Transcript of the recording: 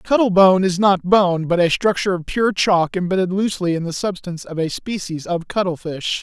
Cuttlebone is not bone, but a structure of pure chalk embedded loosely in the substance of a species of cuttlefish.